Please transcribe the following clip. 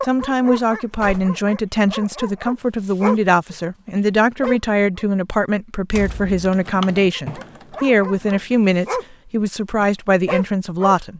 Some time was occupied in joint attentions to the comfort of the wounded officer, and the doctor retired to an apartment prepared for his own accommodation. Here, within a few minutes, he was surprised by the entrance of Lawton.